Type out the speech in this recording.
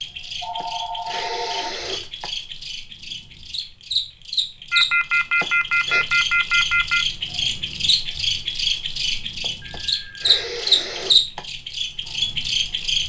(no speech)